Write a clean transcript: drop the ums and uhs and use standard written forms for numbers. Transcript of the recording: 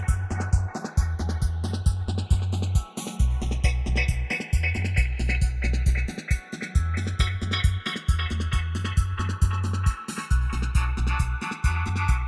(no speech)